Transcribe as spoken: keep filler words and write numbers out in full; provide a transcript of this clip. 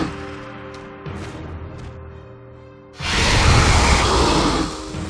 (no speech)